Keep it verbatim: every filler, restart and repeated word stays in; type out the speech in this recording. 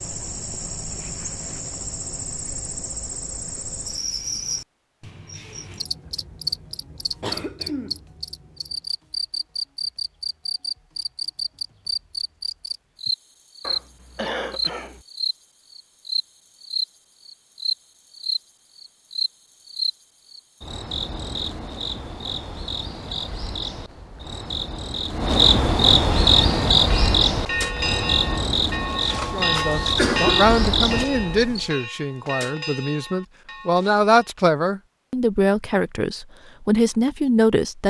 Got round to coming in, didn't you? She inquired with amusement. Well, now that's clever. The Braille characters, when his nephew noticed that